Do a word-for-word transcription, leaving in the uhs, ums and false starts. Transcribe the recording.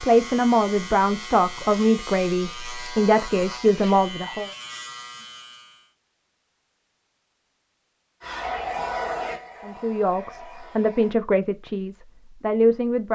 Place in a mold with brown stock or meat gravy. In that case, use a mold with a hole. And two yolks and a pinch of grated cheese. Then using with